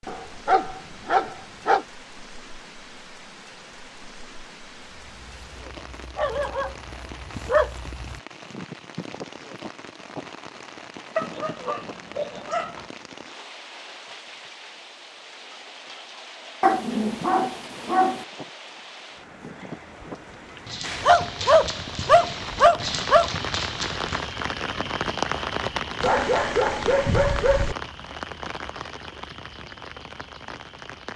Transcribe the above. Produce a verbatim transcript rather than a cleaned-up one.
(no speech)